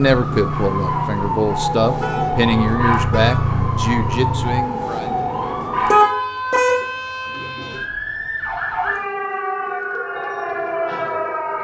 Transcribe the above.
Never could pull that finger bowl stuff, pinning your ears back, jiu-jitsuing, grinding.